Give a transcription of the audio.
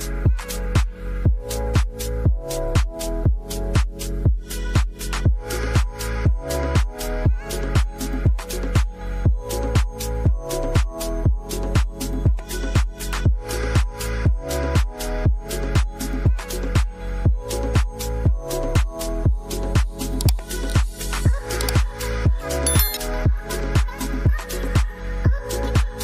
(no speech)